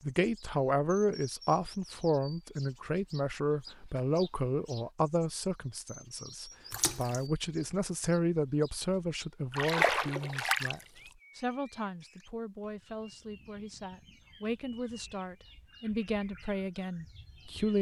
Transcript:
The gate, however, is often formed in a great measure by local or other circumstances, by which it is necessary that the observer should avoid being misled. Several times the poor boy fell asleep where he sat, wakened with a start, and began to pray again.